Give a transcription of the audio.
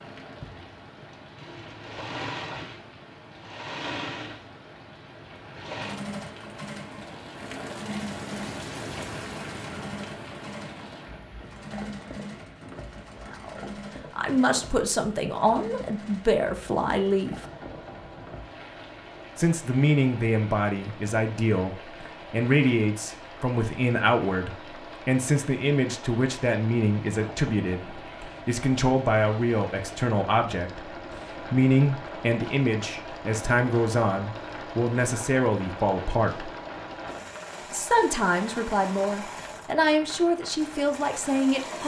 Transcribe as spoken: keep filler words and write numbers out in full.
I must put something on that bear fly leaf. Since the meaning they embody is ideal and radiates from within outward, and since the image to which that meaning is attributed is controlled by a real external object, meaning and image, as time goes on, will necessarily fall apart. Sometimes, replied Moore, and I am sure that she feels like saying it